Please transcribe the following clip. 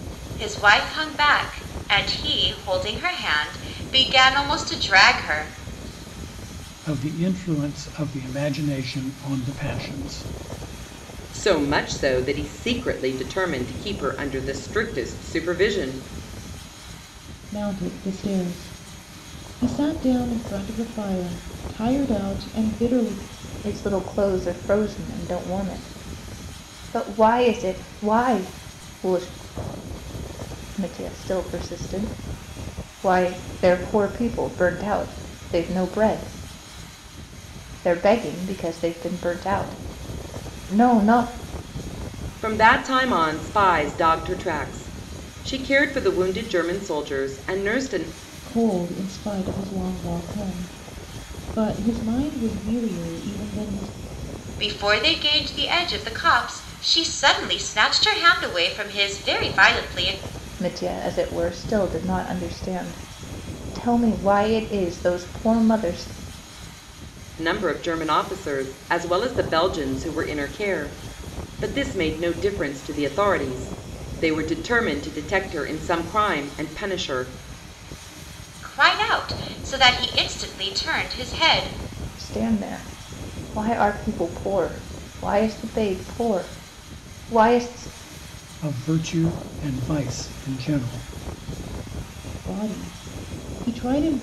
His wife hung back, and he, holding her hand, began almost to drag her. Of the influence of the imagination on the passions. So much so that he secretly determined to keep her under the strictest supervision. Mounted the stairs. He sat down in front of the fire, tired out and bitterly. His little clothes are frozen and don't warm it. But why is it? Why? Foolish. Mattia still persisted. Why, they're poor people, burnt out. They've no bread. They're begging because they've been burnt out. No, not. From that time on, spies dogged her tracks. She cared for the wounded German soldiers and nursed an cold in spite of his long walk home. But his mind was wearier even than his. Before they gained the edge of the copse, she suddenly snatched her hand away from his very violently. Mattia, as it were, still did not understand. Tell me why it is those poor mothers. A number of German officers, as well as the Belgians who were in her care. But this made no difference to the authorities. They were determined to detect her in some crime and punish her. Cried out, so that he instantly turned his head. Stand there. Why are people poor? Why is the babe poor? Why is of virtue and vice in general. Body. He tried